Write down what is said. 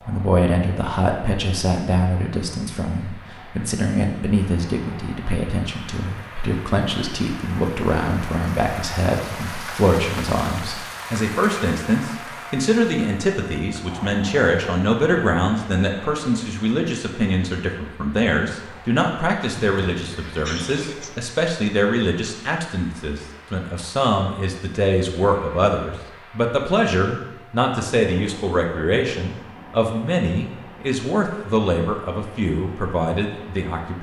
When the boy had entered the hut, Pecha sat down at a distance from him, considering it beneath his dignity to pay attention to her. He had clenched his teeth and looked around, throwing back his head and flourishing his arms. As a first instance, consider the antipathies which men cherish on no better grounds than that persons whose religious opinions are different from theirs do not practice their religious observances, especially their religious abstinences. Of some is the day's work of others, but the pleasure, not to say the useful recreation, of many is worth the labor of a few, provided the occupation